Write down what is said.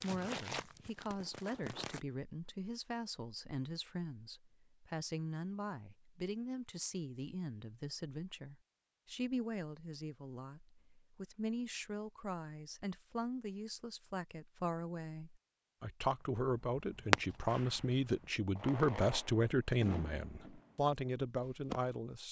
Moreover, he caused letters to be written to his vassals and his friends, passing none by, bidding them to see the end of this adventure. She bewailed his evil lot with many shrill cries, and flung the useless flacket far away. I talked to her about it, and she promised me that she would do her best to entertain the man, flaunting it about in idleness